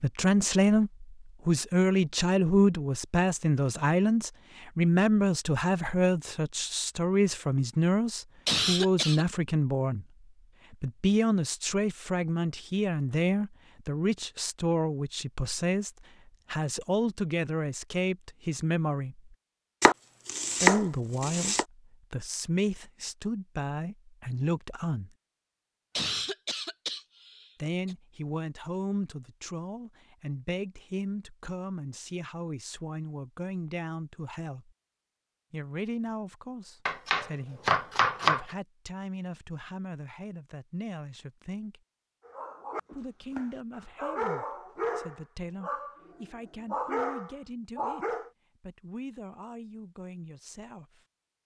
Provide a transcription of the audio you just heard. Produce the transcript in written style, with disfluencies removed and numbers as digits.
The translator, whose early childhood was passed in those islands, remembers to have heard such stories from his nurse, who was an African-born. But beyond a stray fragment here and there, the rich store which she possessed has altogether escaped his memory. All the while, the smith stood by and looked on. Then he went home to the troll and begged him to come and see how his swine were going down to hell. "You're ready now, of course," said he. "You've had time enough to hammer the head of that nail, I should think." "To the kingdom of heaven," said the tailor, "if I can only get into it. But whither are you going yourself?"